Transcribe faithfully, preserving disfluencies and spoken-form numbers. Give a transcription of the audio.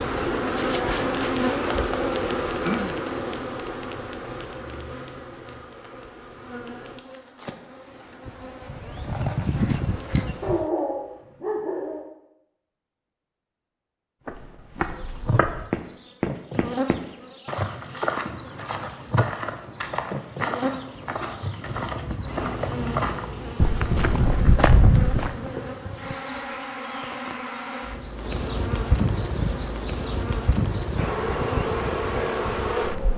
(no speech)